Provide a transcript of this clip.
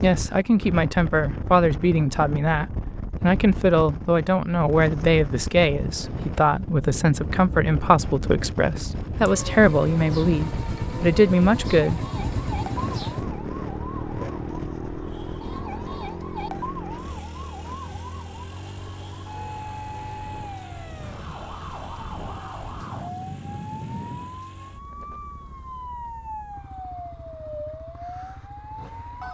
Yes, I can keep my temper. Father's beating taught me that. And I can fiddle, though I don't know where the Bay of Biscay is, he thought, with a sense of comfort impossible to express. That was terrible, you may believe, but it did me much good.